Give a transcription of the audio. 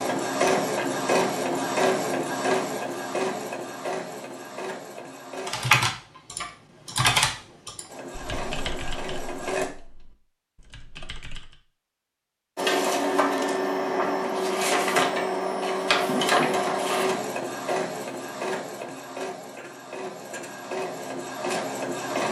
(no speech)